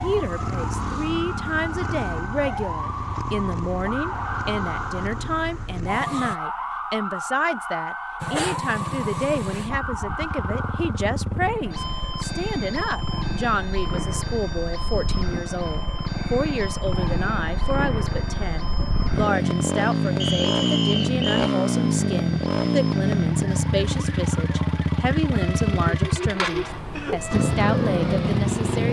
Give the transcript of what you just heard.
Peter prays 3 times a day regular, in the morning, and at dinner time, and at night. And besides that, anytime through the day when he happens to think of it, he just prays, standing up. John Reed was a schoolboy of 14 years old, 4 years older than I, for I was but 10. Large and stout for his age, with a dingy and unwholesome skin, thick lineaments and a spacious visage, heavy limbs and large extremities, just a stout leg of the necessary